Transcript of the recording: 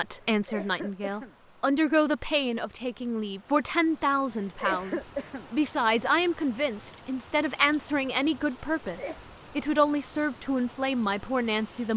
answered Nightingale, undergo the pain of taking leave for £10,000. Besides, I am convinced, instead of answering any good purpose, it would only serve to inflame my poor Nancy the